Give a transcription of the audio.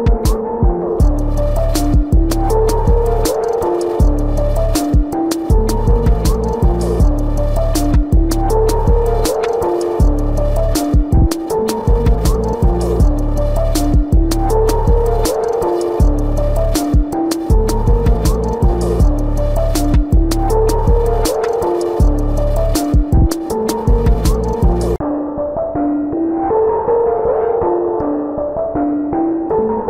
(no speech)